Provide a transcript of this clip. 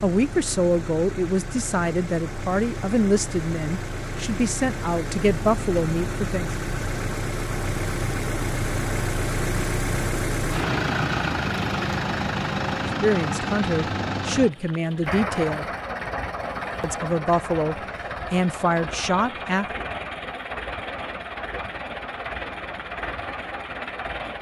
A week or so ago, it was decided that a party of enlisted men should be sent out to get buffalo meat for Thanksgiving. An experienced hunter should command the detail of a buffalo and fired shot after